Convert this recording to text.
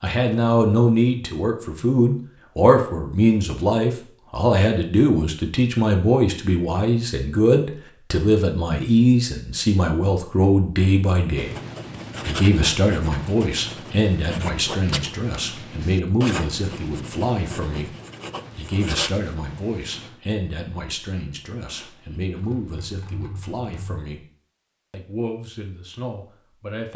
I had now no need to work for food, or for means of life. All I had to do was to teach my boys to be wise and good, to live at my ease and see my wealth grow day by day. I gave a start at my voice and at my strange dress, and made a move as if he would fly from me. I gave a start at my voice and at my strange dress, and made a move as if he would fly from me. Like wolves in the snow, but I thought